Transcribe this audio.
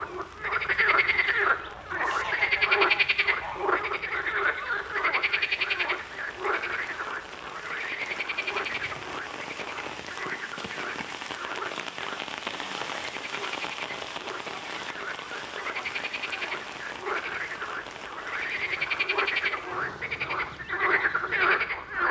(no speech)